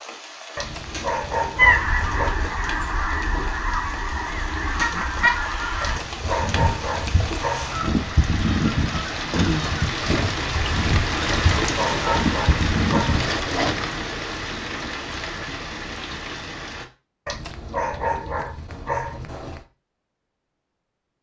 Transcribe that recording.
(no speech)